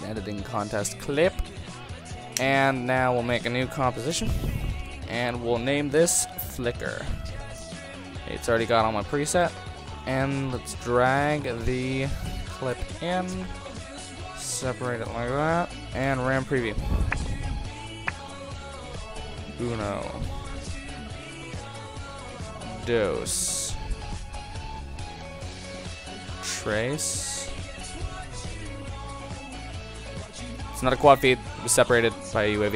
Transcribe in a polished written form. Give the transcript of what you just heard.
editing contest clip. And now we'll make a new composition, and we'll name this Flicker. It's already got on my preset, and let's drag the clip in, separate it like that, and RAM preview. Uno, dos, tres. It's not a quad feed, it was separated by a UAV.